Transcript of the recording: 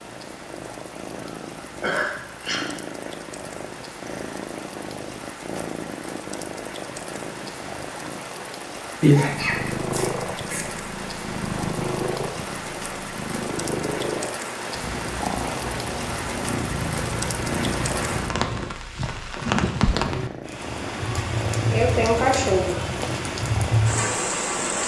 Eu tenho um cachorro.